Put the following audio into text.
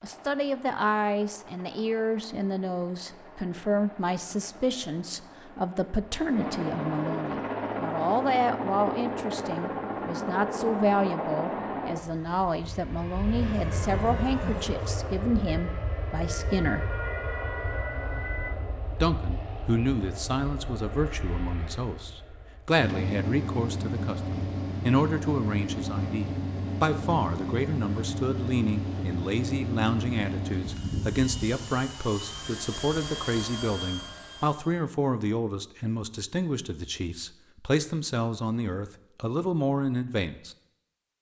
A study of the eyes and the ears and the nose confirmed my suspicions of the paternity of Maloney, but all that, while interesting, was not so valuable as the knowledge that Maloney had several handkerchiefs given him by Skinner. Duncan, who knew that silence was a virtue among his hosts, gladly had recourse to the custom in order to arrange his ID. By far the greater number stood leaning in lazy, lounging attitudes against the upright posts that supported the crazy building, while 3 or 4 of the oldest and most distinguished of the chiefs placed themselves on the earth a little more in advance.